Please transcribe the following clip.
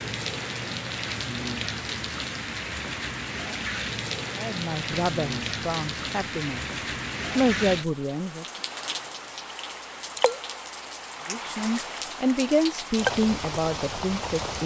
And my brother found happiness. Merge Gurian and began speaking about the printed